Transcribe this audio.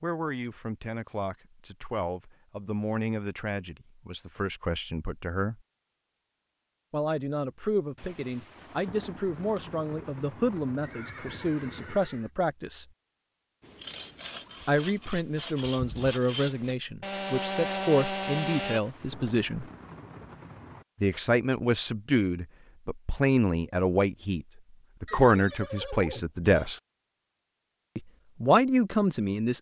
Where were you from 10 o'clock to 12 of the morning of the tragedy? Was the first question put to her. While I do not approve of picketing, I disapprove more strongly of the hoodlum methods pursued in suppressing the practice. I reprint Mr. Malone's letter of resignation, which sets forth in detail his position. The excitement was subdued, but plainly at a white heat. The coroner took his place at the desk. Why do you come to me in this